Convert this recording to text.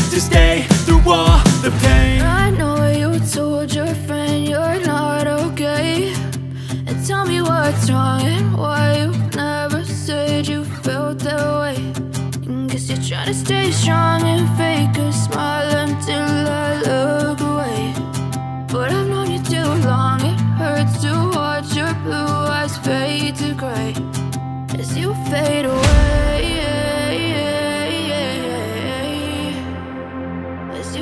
to stay through all the pain. I know you told your friend you're not okay, and tell me what's wrong and why you never said you felt that way. And guess you're trying to stay strong and fake a smile until I look away. But I've known you too long, it hurts to watch your blue eyes fade to gray as you fade away.